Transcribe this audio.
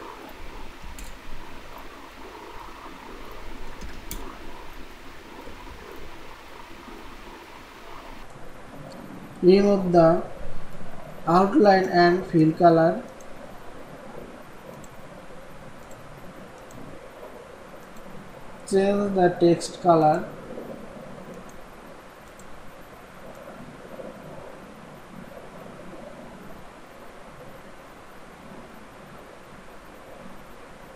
Name of the outline and fill color. Change the text color.